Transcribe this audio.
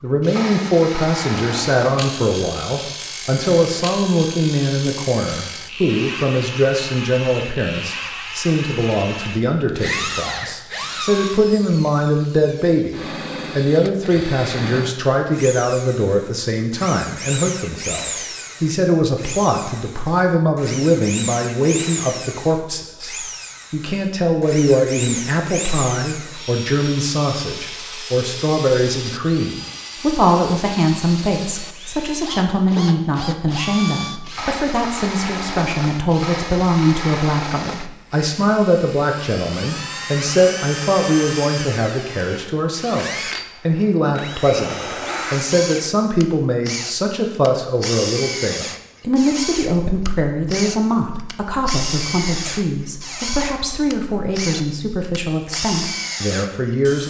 The remaining 4 passengers sat on for a while, until a solemn-looking man in the corner, who, from his dress and general appearance, seemed to belong to the undertaking class, said it put him in mind of a dead baby, and the other 3 passengers tried to get out of the door at the same time and hurt themselves. He said it was a plot to deprive him of his living by waking up the corpses. You can't tell whether you are eating apple pie or German sausage or strawberries and cream. Withal, it was a handsome face, such as a gentleman need not have been ashamed of, but for that sinister expression that told of its belonging to a blackguard. I smiled at the black gentleman and said I thought we were going to have the carriage to ourselves, and he laughed pleasantly and said that some people made such a fuss over a little thing. In the midst of the open prairie there is a motte, a coppice or clump of trees, of perhaps 3 or 4 acres in superficial extent. There for years